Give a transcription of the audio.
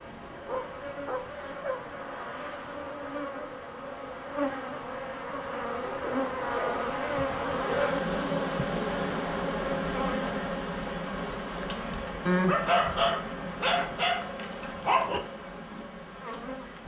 (no speech)